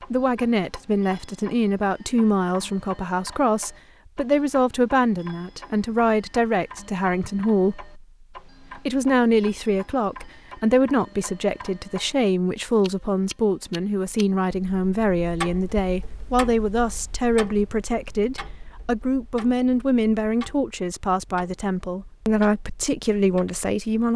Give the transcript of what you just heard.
The wagonette had been left at an inn about 2 miles from Copperhouse Cross, but they resolved to abandon that and to ride direct to Harrington Hall. It was now nearly 3 o'clock, and they would not be subjected to the shame which falls upon sportsmen who are seen riding home very early in the day. While they were thus terribly protected, a group of men and women bearing torches passed by the temple. And that I particularly want to say to you, my